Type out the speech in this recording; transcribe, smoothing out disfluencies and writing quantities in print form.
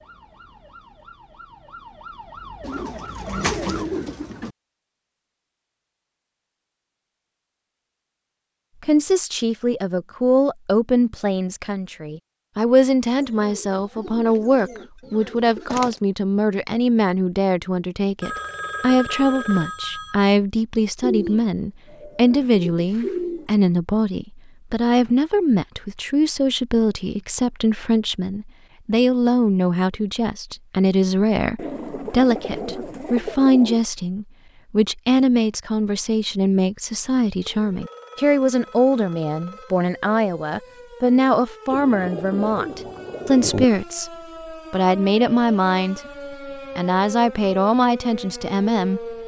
Consists chiefly of a cool, open plains country. I was intent myself upon a work which would have caused me to murder any man who dared to undertake it. I have travelled much, I have deeply studied men, individually and in the body, but I have never met with true sociability except in Frenchmen. They alone know how to jest, and it is rare, delicate, refined jesting, which animates conversation and makes society charming. Terry was an older man, born in Iowa, but now a farmer in Vermont. In spirits, but I had made up my mind, and as I paid all my attentions to M.M.,